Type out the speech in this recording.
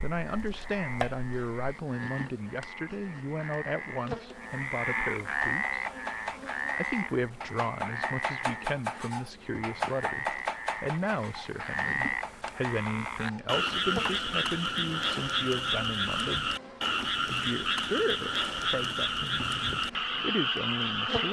Then I understand that on your arrival in London yesterday, you went out at once and bought a pair of boots. I think we have drawn as much as we can from this curious letter. And now, Sir Henry, has anything else of interest happened to you since you have been in London? Dear sir, cried Buckingham, it is only Miss